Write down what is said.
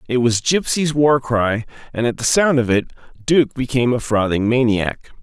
It was Gypsy's war cry, and at the sound of it, Duke became a frothing maniac.